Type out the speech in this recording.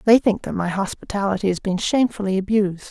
They think that my hospitality has been shamefully abused.